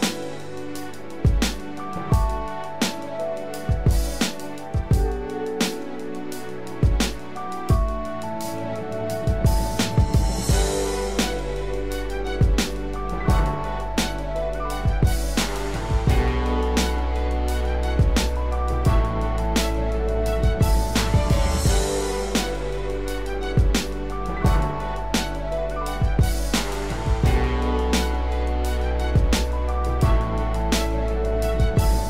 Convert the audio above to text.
(no speech)